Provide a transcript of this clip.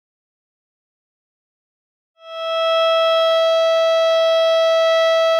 (no speech)